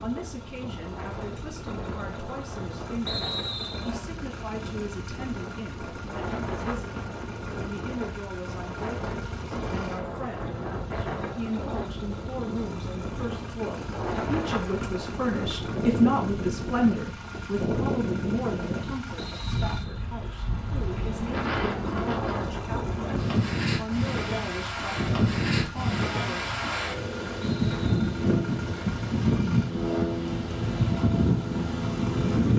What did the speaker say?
On this occasion, after twisting the card twice in his fingers, he signified to his attendant imp that he was visiting, when the inner door was unbolted, and our friend announced that he indulged in 4 rooms on the first floor, each of which was furnished, if not with the splendour, with probably more than the comfort of Stafford House, who, his name being in no large capitals, on Mirabell was tracking on our